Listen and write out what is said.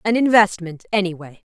An investment, anyway.